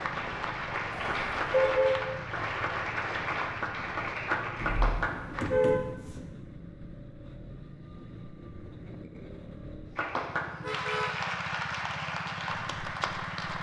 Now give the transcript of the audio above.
(no speech)